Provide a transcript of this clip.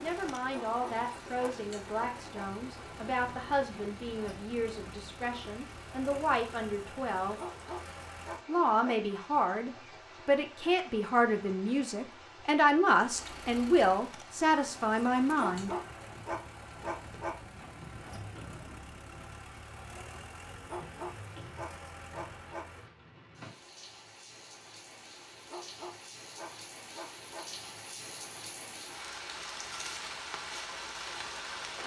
Never mind all that prosing of Blackstone's about the husband being of years of discretion and the wife under 12. Law may be hard, but it can't be harder than music, and I must and will satisfy my mind.